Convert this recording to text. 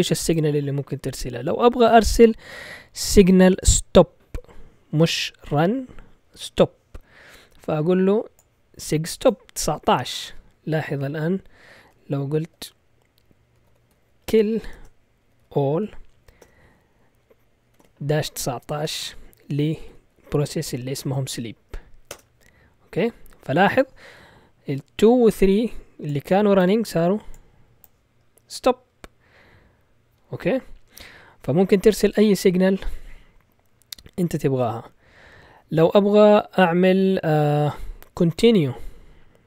ايش السيجنال اللي ممكن ترسلها؟ لو ابغى ارسل سيجنال ستوب مش رن، ستوب، فاقول له سيج ستوب 19. لاحظ الان لو قلت kill all داش 19 لبروسيس اللي اسمهم سليب. اوكي، فلاحظ ال 2 و 3 اللي كانوا رانينج صاروا ستوب. اوكي، فممكن ترسل اي سيجنال انت تبغاها. لو ابغى اعمل continue